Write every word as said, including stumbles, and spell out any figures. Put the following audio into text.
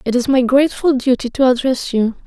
It is my grateful duty to address you.